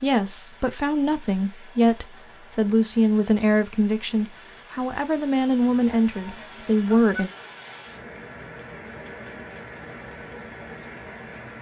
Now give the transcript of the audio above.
Yes, but found nothing. Yet, said Lucien with an air of conviction, however the man and woman entered, they were